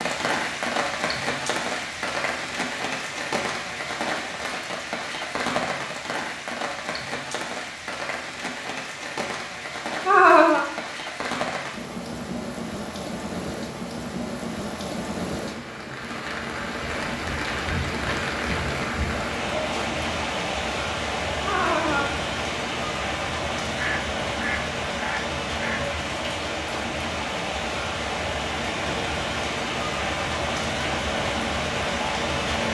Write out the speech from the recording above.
(no speech)